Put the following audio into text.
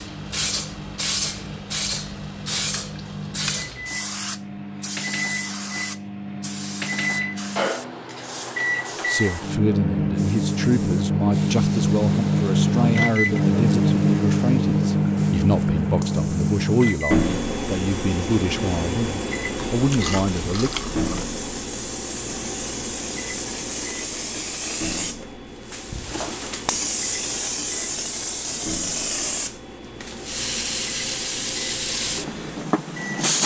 Sheriff Ferdinand and his troopers might just as well hunt for a stray Arab in the desert of the Euphrates. You've not been boxed up in the bush all your life, but you've been a goodish while there. I wouldn't have minded a lick.